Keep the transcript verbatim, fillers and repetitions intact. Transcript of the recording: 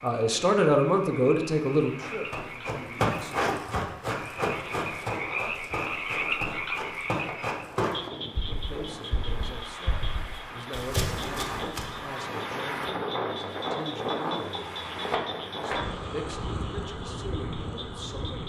I started out a month ago to take a little trip. Mixed with richest scenery, so many